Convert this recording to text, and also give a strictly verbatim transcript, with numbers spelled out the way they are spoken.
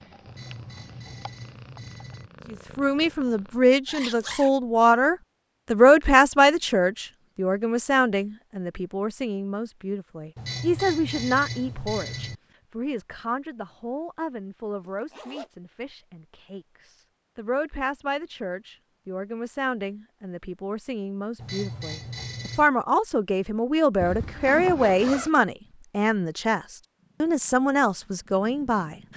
She threw me from the bridge into the cold water. The road passed by the church. The organ was sounding, and the people were singing most beautifully. He says we should not eat porridge, for he has conjured the whole oven full of roast meats and fish and cakes. The road passed by the church. The organ was sounding, and the people were singing most beautifully. The farmer also gave him a wheelbarrow to carry away his money and the chest. As soon as someone else was going by,